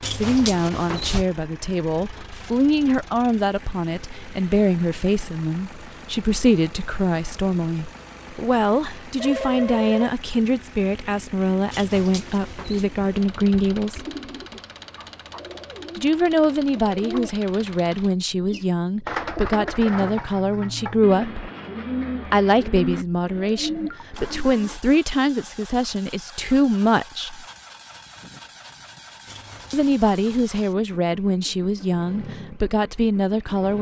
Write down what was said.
sitting down on a chair by the table, flinging her arms out upon it, and burying her face in them, she proceeded to cry stormily. "Well, did you find Diana a kindred spirit?" asked Marilla as they went up through the garden of Green Gables. "Did you ever know of anybody whose hair was red when she was young, but got to be another color when she grew up? I like babies in moderation, but twins 3 times in succession is too much. Anybody whose hair was red when she was young, but got to be another color